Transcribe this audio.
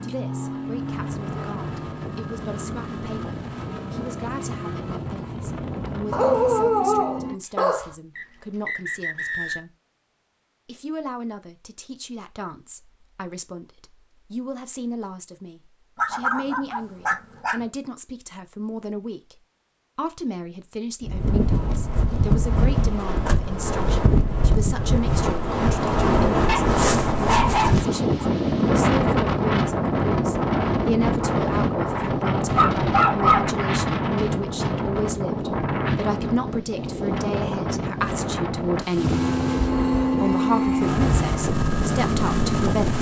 To this, great Captain of the Guard, it was but a scrap of paper. He was glad to have it in place, and with all his self-restraint and stoicism, could not conceal his pleasure. "If you allow another to teach you that dance," I responded, "you will have seen the last of me." She had made me angry, and I did not speak to her for more than a week. After Mary had finished the opening dance, there was a great demand of instruction. She was such a mixture of contradictory impulses, rapid transitions, and so full of whims and caprice, the inevitable outgrowth of her blonde-haired life and the adulation amid which she had always lived, that I could not predict for a day ahead her attitude toward anyone, on behalf of the princess, stepped up to prevent